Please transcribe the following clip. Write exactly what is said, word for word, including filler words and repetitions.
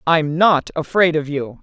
I'm not afraid of you.